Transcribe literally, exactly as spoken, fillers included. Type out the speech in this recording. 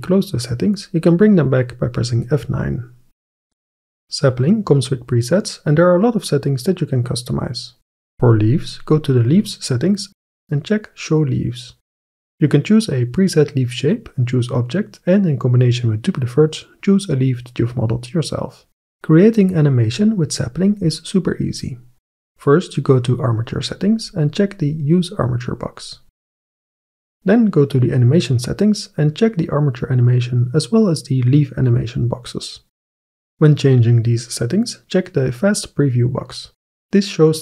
close the settings, you can bring them back by pressing F nine. Sapling comes with presets, and there are a lot of settings that you can customize. For leaves, go to the Leaves settings and check Show Leaves. You can choose a preset leaf shape and choose Object, and in combination with Duplicate, choose a leaf that you've modeled yourself. Creating animation with sapling is super easy. First, you go to Armature settings and check the Use Armature box. Then go to the Animation settings and check the Armature animation as well as the Leaf animation boxes. When changing these settings, check the Fast Preview box. This shows